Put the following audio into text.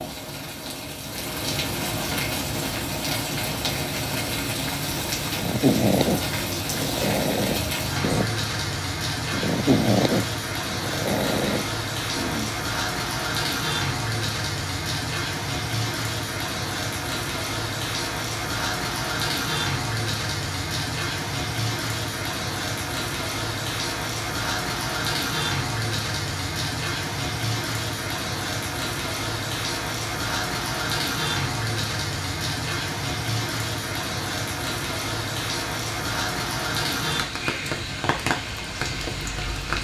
(no speech)